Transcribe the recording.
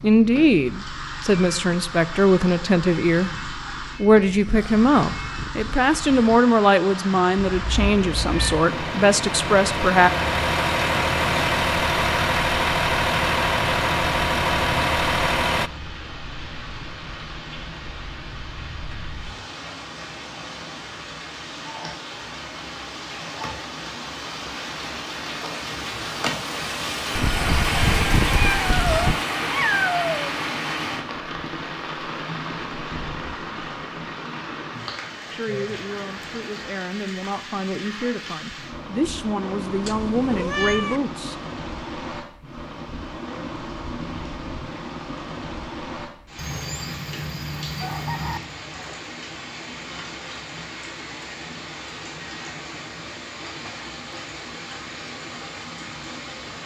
"Indeed," said Mr. Inspector with an attentive ear. "Where did you pick him up?" "It passed into Mortimer Lightwood's mind that a change of some sort, best expressed perhaps..." You that you are on a fruitless errand and will not find what you fear to find. This one was the young woman in gray boots.